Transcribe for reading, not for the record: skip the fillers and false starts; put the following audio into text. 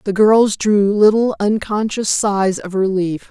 The girls drew little unconscious sighs of relief.